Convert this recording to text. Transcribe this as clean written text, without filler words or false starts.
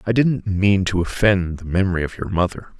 I didn't mean to offend the memory of your mother.